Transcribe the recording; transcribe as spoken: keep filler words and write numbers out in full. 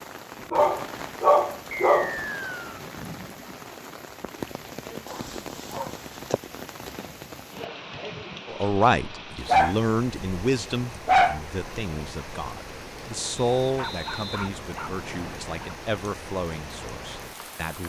Aright is learned in wisdom and the things of God. The soul that accompanies with virtue is like an ever-flowing source that